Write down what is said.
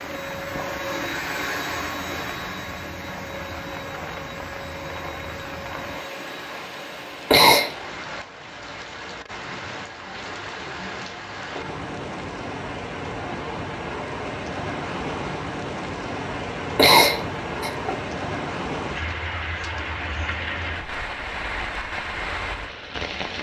(no speech)